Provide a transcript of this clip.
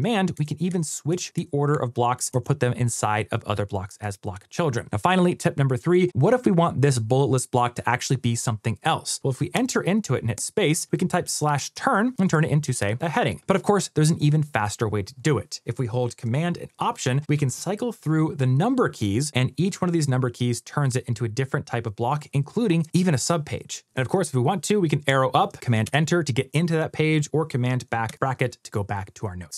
command, we can even switch the order of blocks or put them inside of other blocks as block children. Now, finally, tip number 3, what if we want this bullet list block to actually be something else? Well, if we enter into it and hit space, we can type /turn and turn it into, say, a heading. But of course, there's an even faster way to do it. If we hold Command and Option, we can cycle through the number keys, and each one of these number keys turns it into a different type of block, including even a subpage. And of course, if we want to, we can arrow up, Command Enter to get into that page, or Command back bracket to go back to our notes.